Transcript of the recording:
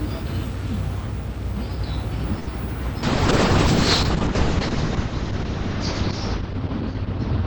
(no speech)